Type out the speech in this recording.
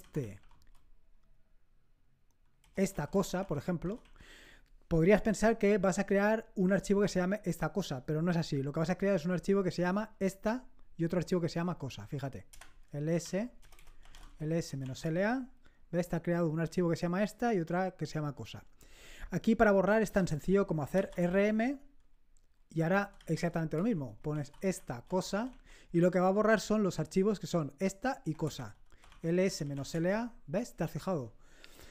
esta cosa, por ejemplo, podrías pensar que vas a crear un archivo que se llame esta cosa, pero no es así. Lo que vas a crear es un archivo que se llama esta y otro archivo que se llama cosa. Fíjate, ls-la, ¿ves? Está creado un archivo que se llama esta y otra que se llama cosa. Aquí para borrar es tan sencillo como hacer rm y hará exactamente lo mismo. Pones esta cosa y lo que va a borrar son los archivos que son esta y cosa. ls-la, ¿ves? ¿Te has fijado?